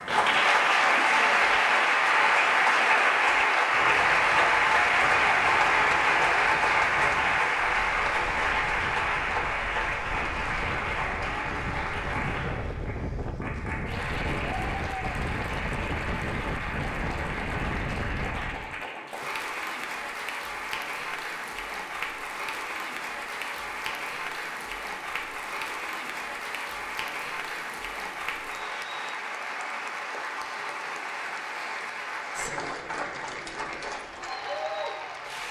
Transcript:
(no speech)